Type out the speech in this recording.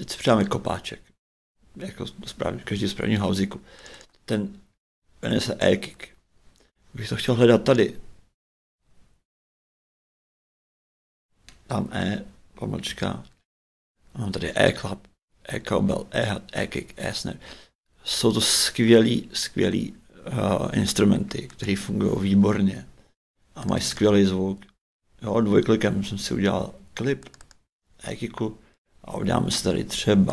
teď si přidáme kopáček, jako každý z prvního houseíku. Ten jmenuje se airkick. Bych to chtěl hledat tady. Tam pomlčka. Mám tady e-clap, e-cowbell, e-kick, e-snare. Jsou to skvělý instrumenty, které fungují výborně a mají skvělý zvuk. Jo, 2 klikem jsem si udělal klip e-kicku a uděláme si tady třeba